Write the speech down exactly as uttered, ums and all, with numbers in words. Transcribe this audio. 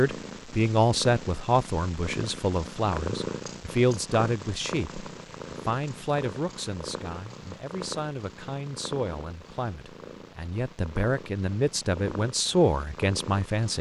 being all set with hawthorn bushes full of flowers, fields dotted with sheep, fine flight of rooks in the sky, and every sign of a kind soil and climate, and yet the barrack in the midst of it went sore against my fancy.